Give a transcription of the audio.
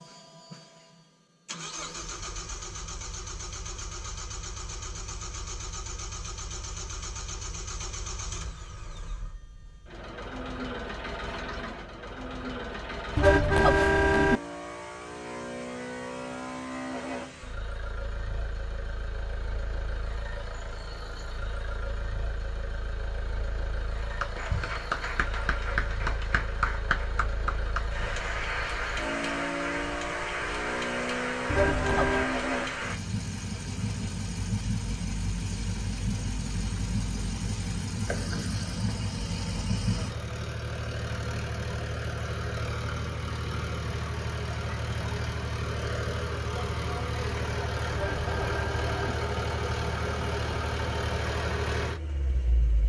(no speech)